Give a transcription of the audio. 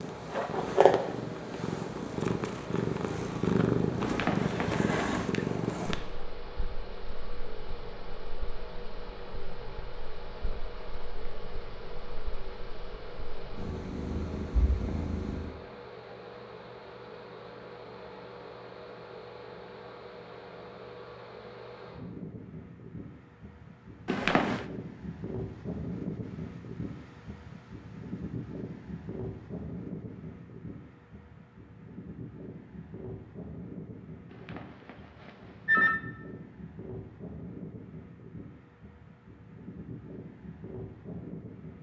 (no speech)